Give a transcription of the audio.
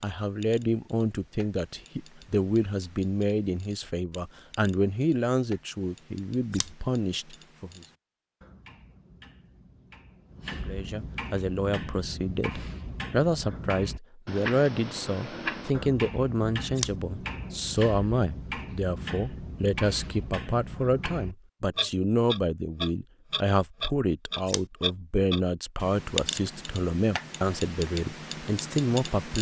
I have led him on to think that the will has been made in his favor, and when he learns the truth, he will be punished for his pleasure. As the lawyer proceeded, rather surprised, the lawyer did so, thinking the old man changeable. So am I. Therefore, let us keep apart for a time. But you know by the will, I have put it out of Bernard's power to assist Ptolemy, answered Beryl, and still more perplexed.